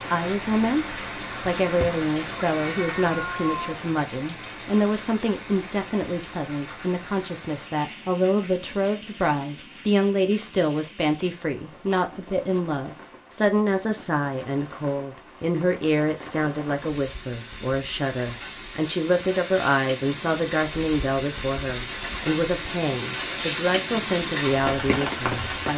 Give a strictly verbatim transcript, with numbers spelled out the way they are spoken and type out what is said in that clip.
I was romance, like every other young fellow who was not a premature curmudgeon, and there was something indefinitely pleasant in the consciousness that, although a betrothed bride, the young lady still was fancy-free, not a bit in love. Sudden as a sigh and cold. In her ear it sounded like a whisper or a shudder, and she lifted up her eyes and saw the darkening dell before her, and with a pang, the dreadful sense of reality returned.